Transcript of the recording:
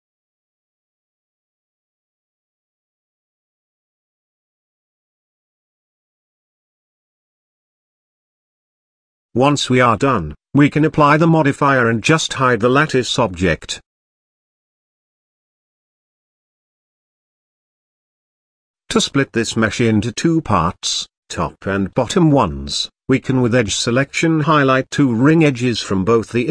Once we are done, we can apply the modifier and just hide the lattice object. To split this mesh into two parts, top and bottom ones, we can with edge selection highlight two ring edges from both the